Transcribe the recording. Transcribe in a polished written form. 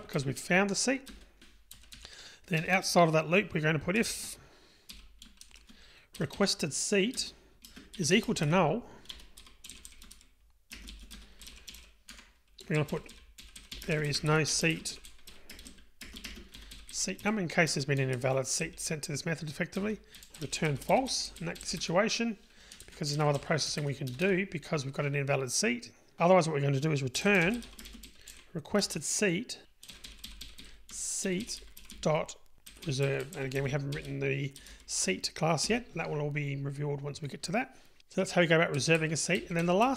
because we've found the seat. Then outside of that loop, we're going to put if requested seat is equal to null, we're going to put there is no seat number in case there's been an invalid seat sent to this method effectively. Return false in that situation because there's no other processing we can do because we've got an invalid seat. Otherwise what we're going to do is return requested seat dot reserve. And again, we haven't written the seat class yet. That will all be revealed once we get to that. So that's how we go about reserving a seat. And then the last